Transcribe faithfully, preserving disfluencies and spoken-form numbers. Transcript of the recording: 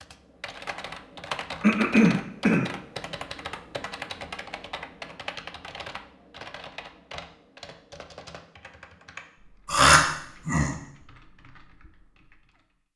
(no speech)